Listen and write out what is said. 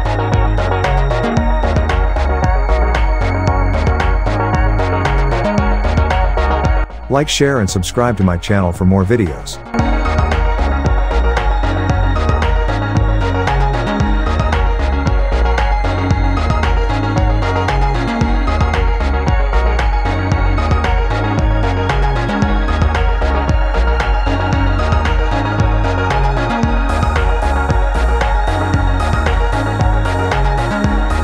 Like, share and subscribe to my channel for more videos.